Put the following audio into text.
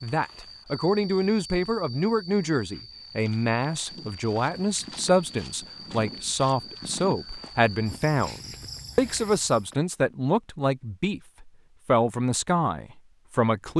That, according to a newspaper of Newark, New Jersey, a mass of gelatinous substance, like soft soap, had been found. Flakes of a substance that looked like beef fell from the sky. From a clear